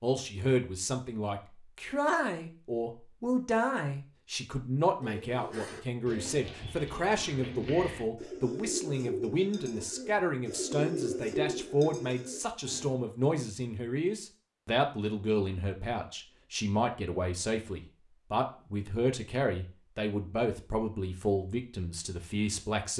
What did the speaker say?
All she heard was something like, "Cry," or "We'll die." She could not make out what the kangaroo said, for the crashing of the waterfall, the whistling of the wind and the scattering of stones as they dashed forward made such a storm of noises in her ears. Without the little girl in her pouch, she might get away safely, but with her to carry, they would both probably fall victims to the fierce black sea.